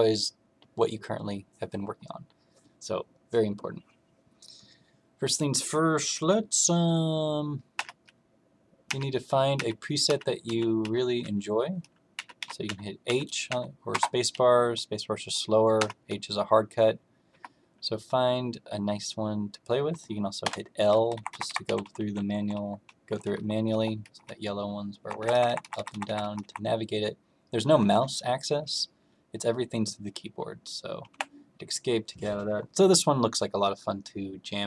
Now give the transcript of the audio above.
is what you currently have been working on. So very important. First things first, let's you need to find a preset that you really enjoy. So you can hit H or spacebar. Spacebar is slower. H is a hard cut. So find a nice one to play with. You can also hit L just to go through it manually. So that yellow one's where we're at, up and down to navigate it. There's no mouse access. It's everything's through the keyboard. So hit escape to get out of that. So this one looks like a lot of fun to jam.